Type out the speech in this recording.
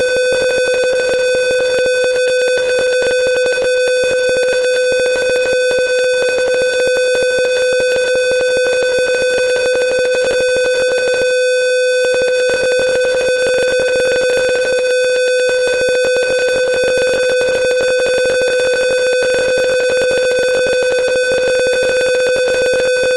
(no speech)